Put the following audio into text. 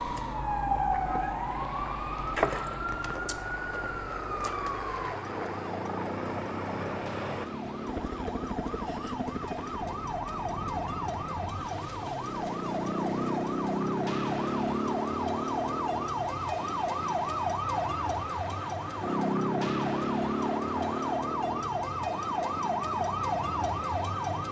(no speech)